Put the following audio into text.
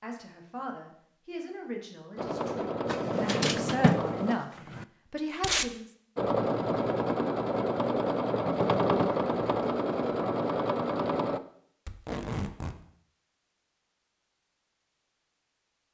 As to her father, he is an original, it is true, and an absurd one enough, but he has given...